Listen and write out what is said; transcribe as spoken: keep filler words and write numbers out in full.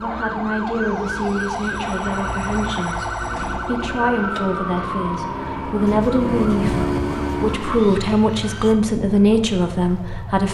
had an idea of the serious nature of their apprehensions. He triumphed over their fears with an evident relief which proved how much his glimpse into the nature of them had affected